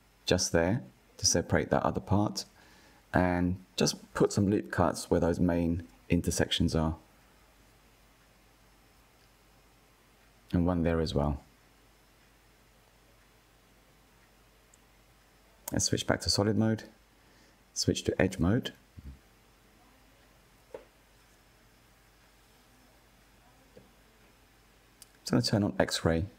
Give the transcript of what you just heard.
just there to separate that other part, and just put some loop cuts where those main intersections are, and one there as well. Let's switch back to solid mode, switch to edge mode. I'm going to turn on X-ray